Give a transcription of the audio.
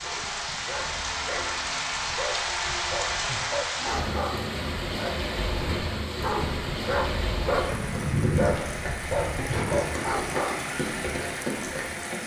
(no speech)